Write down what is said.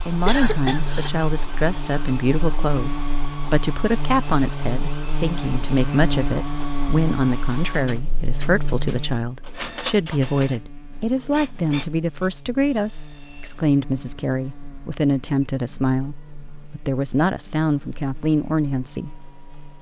In modern times, the child is dressed up in beautiful clothes, but to put a cap on its head, thinking to make much of it, when on the contrary it is hurtful to the child, should be avoided. "It is like them to be the first to greet us," exclaimed Mrs. Carey, with an attempt at a smile. But there was not a sound from Kathleen or Nancy.